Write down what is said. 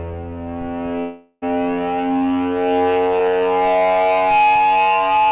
(no speech)